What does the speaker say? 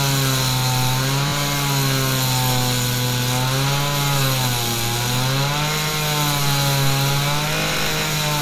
(no speech)